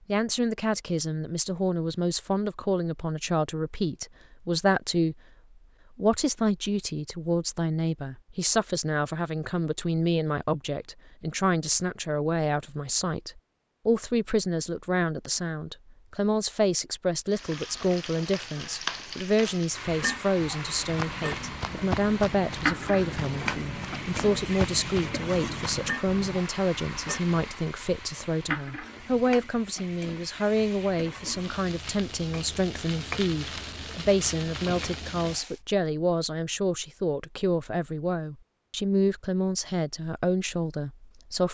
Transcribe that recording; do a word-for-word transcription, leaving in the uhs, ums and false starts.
The answer in the catechism that Mister Horner was most fond of calling upon a child to repeat was that to "What is thy duty towards thy neighbour?" He suffers now for having come between me and my object, in trying to snatch her away out of my sight. All three prisoners looked round at the sound. Clement's face expressed little but scornful indifference, but Virginie's face froze into stony hate. But Madame Babette was afraid of her nephew, and thought it more discreet to wait for such crumbs of intelligence as he might think fit to throw to her. Her way of comforting me was hurrying away for some kind of tempting or strengthening food. A basin of melted calf's foot jelly was, I am sure she thought, a cure for every woe. She moved Clement's head to her own shoulder, softly